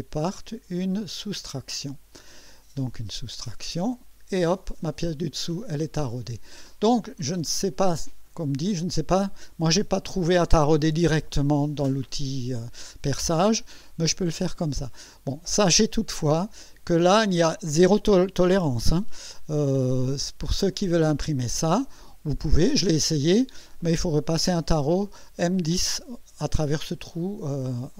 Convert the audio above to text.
part une soustraction. Donc une soustraction, et hop, ma pièce du dessous, elle est taraudée. Donc je ne sais pas, comme dit, je ne sais pas, moi j'ai pas trouvé à tarauder directement dans l'outil perçage, mais je peux le faire comme ça. Bon, sachez toutefois que là, il y a zéro tolérance. Hein. Pour ceux qui veulent imprimer ça, vous pouvez, je l'ai essayé, mais il faut repasser un tarot M10 à travers ce trou